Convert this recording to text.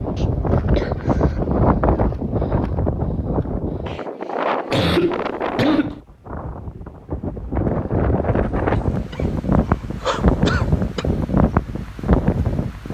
(no speech)